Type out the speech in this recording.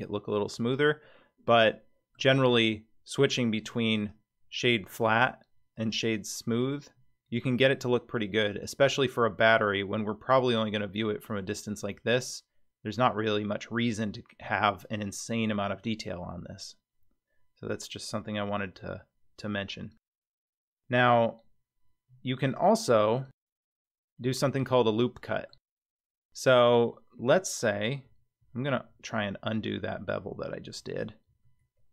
it look a little smoother. But generally, switching between shade flat and shade smooth, you can get it to look pretty good, especially for a battery when we're probably only going to view it from a distance like this. There's not really much reason to have an insane amount of detail on this. So that's just something I wanted to mention. Now, you can also do something called a loop cut. So let's say, I'm going to try and undo that bevel that I just did.